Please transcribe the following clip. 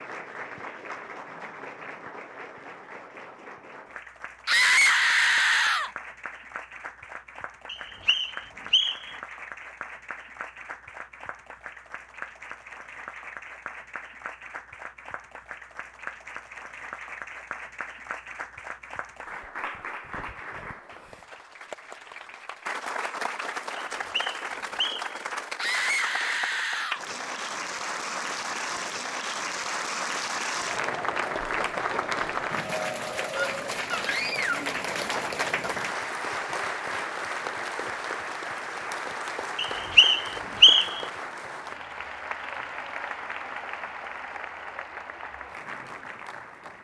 (no speech)